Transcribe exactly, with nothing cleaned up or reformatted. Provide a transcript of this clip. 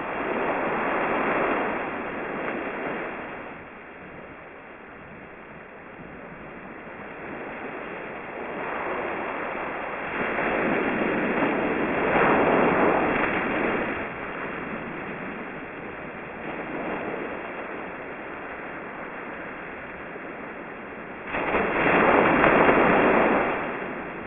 (no speech)